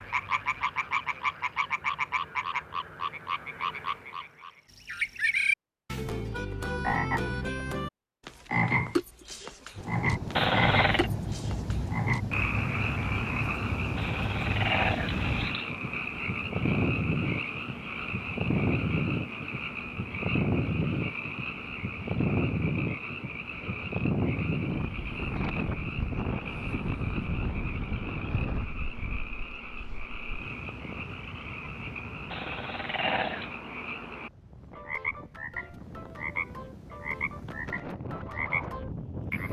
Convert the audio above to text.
(no speech)